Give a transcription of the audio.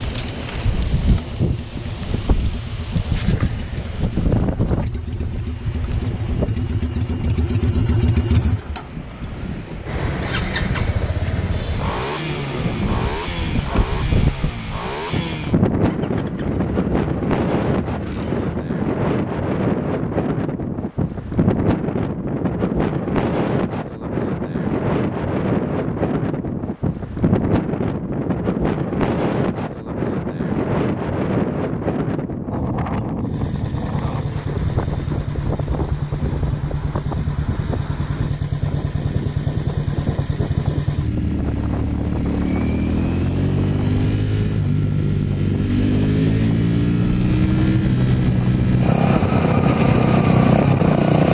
(no speech)